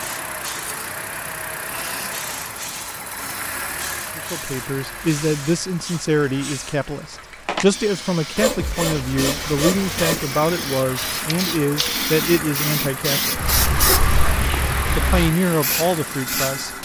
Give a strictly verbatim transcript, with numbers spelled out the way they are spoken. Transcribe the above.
Papers is that this insincerity is capitalist. Just as from a Catholic point of view, the leading fact about it was, and is, that it is anti-Catholic. The pioneer of all the free press,